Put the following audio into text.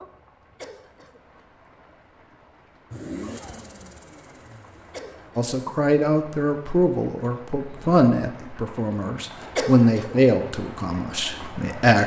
Also cried out their approval or poked fun at the performers when they failed to accomplish the act